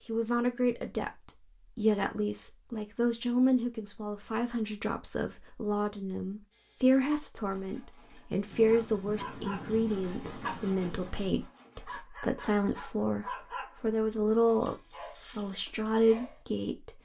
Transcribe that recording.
He was not a great adept, yet at least, like those gentlemen who can swallow 500 drops of laudanum, fear hath torment, and fear is the worst ingredient in mental pain. That silent floor, for there was a little balustrade gate